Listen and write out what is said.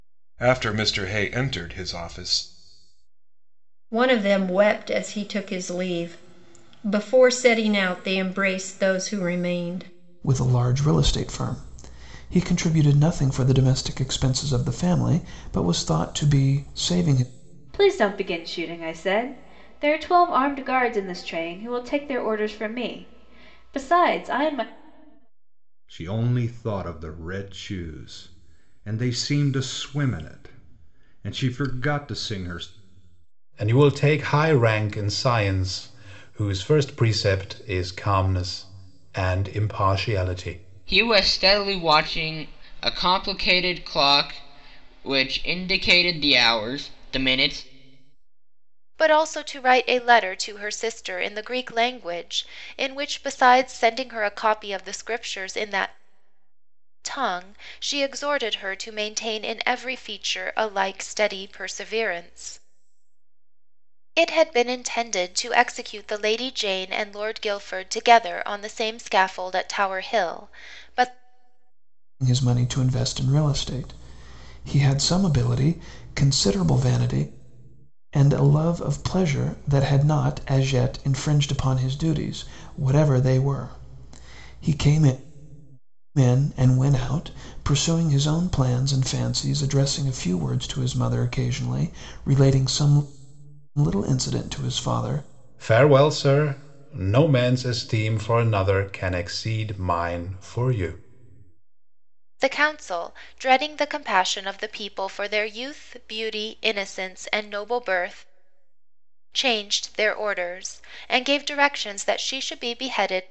After Mr. Hay entered his office, one of them wept as he took his leave. Before setting out they embraced those who remained. With a large real estate firm. He contributed nothing for the domestic expenses of the family, but was thought to be saving it. "Please don't begin shooting," I said. "There are 12 armed guards in this train who will take their orders from me. Besides, I and my..." She only thought of the red shoes, and they seemed to swim in it, and she forgot to sing her. "And you will take high rank in science, whose first precept is calmness and impartiality." He was steadily watching a complicated clock which indicated the hours, the minutes, but also to write a letter to her sister in the Greek language, in which, besides sending her a copy of the scriptures in that tongue, she exhorted her to maintain in every feature a like steady perseverance. It had been intended to execute the Lady Jane and Lord Guilford together on the same scaffold at Tower Hill, but his money to invest in real estate. He had some ability, considerable vanity, and a love of pleasure that had not as yet infringed upon his duties, whatever they were. He came in and went out, pursuing his own plans and fancies, addressing a few words to his mother occasionally, relating some little incident to his father. "Farewell, sir. No man's esteem for another can exceed mine for you." The council, dreading the compassion of the people for their youth, beauty, innocence, and noble birth, changed their orders, and gave directions that she should be beheaded